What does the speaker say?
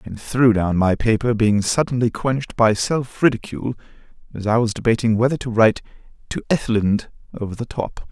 and threw down my paper, being suddenly quenched by self-ridicule, as I was debating whether to write to Ethelind over the top.